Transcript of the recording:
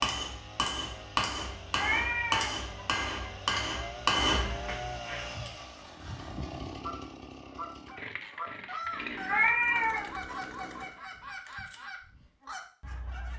(no speech)